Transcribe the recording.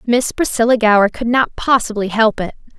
Miss Priscilla Gower could not possibly help it.